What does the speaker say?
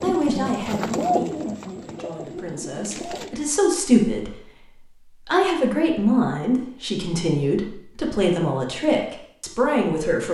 I wish I had money, rejoined the princess. It is so stupid. I have a great mind, she continued, to play them all a trick. Sprang with her from